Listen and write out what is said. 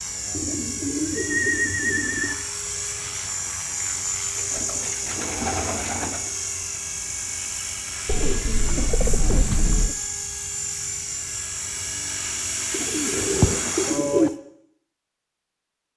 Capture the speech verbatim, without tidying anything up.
(no speech)